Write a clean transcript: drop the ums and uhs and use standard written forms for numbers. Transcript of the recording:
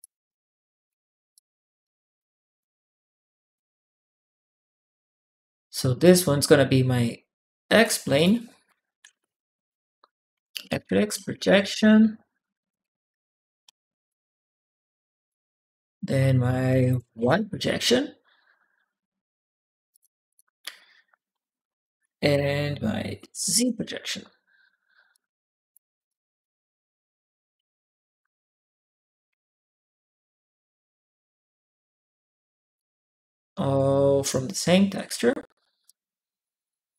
So this one's gonna be my X-plane, FX projection. Then my Y projection. And my Z projection. All from the same texture.